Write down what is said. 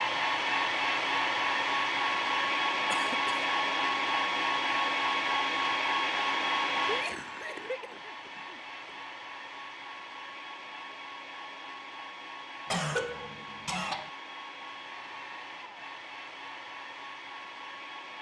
(no speech)